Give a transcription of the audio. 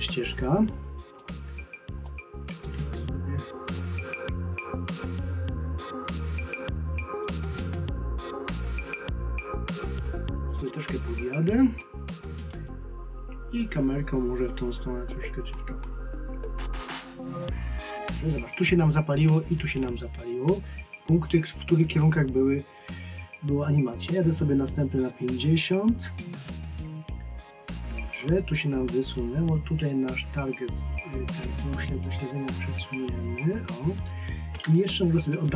ścieżka. Sobie troszkę podjadę i kamerką może w tą stronę troszkę czy w tą. Zobacz, tu się nam zapaliło i tu się nam zapaliło. Punkty, w których kierunkach była animacja. Jadę sobie następny na 50. Dobrze, tu się nam wysunęło. Tutaj nasz target, ten punkt do śledzenia przesuniemy. O. I jeszcze mogę sobie